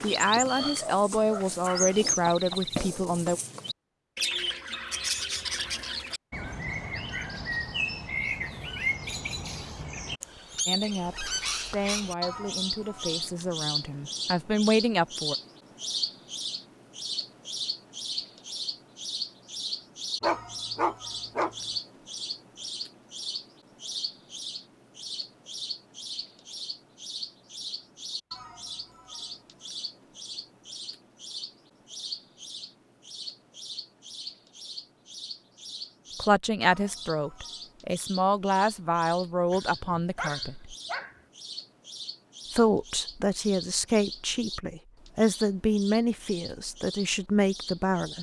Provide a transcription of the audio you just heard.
The aisle at his elbow was already crowded with people on their standing up, staring wildly into the faces around him. I've been waiting up for it. Clutching at his throat, a small glass vial rolled upon the carpet. Thought that he had escaped cheaply, as there'd been many fears that he should make the Baroness.